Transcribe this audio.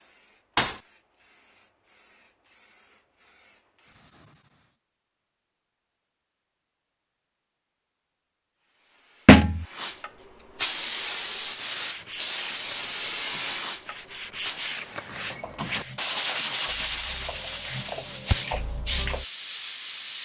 (no speech)